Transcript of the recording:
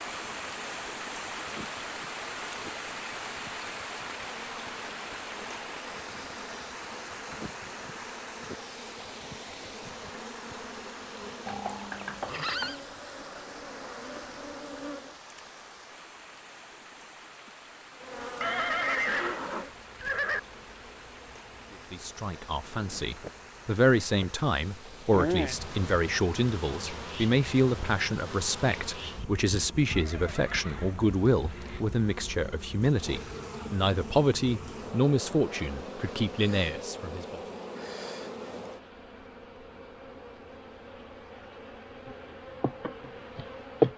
Strike our fancy. The very same time, or at least in very short intervals, we may feel the passion of respect, which is a species of affection or goodwill with a mixture of humility. Neither poverty nor misfortune could keep Linnaeus from his body.